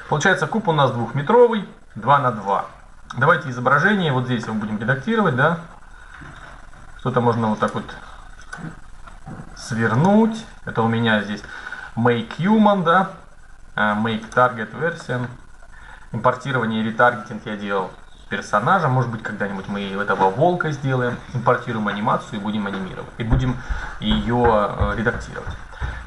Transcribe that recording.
Получается, куб у нас двухметровый, 2 на 2. Давайте изображение, вот здесь мы будем редактировать, да. Что-то можно вот так вот свернуть. Это у меня здесь make human, да. Make target version. Импортирование и ретаргетинг я делал персонажа. Может быть, когда-нибудь мы этого волка сделаем. Импортируем анимацию и будем анимировать. И будем ее редактировать.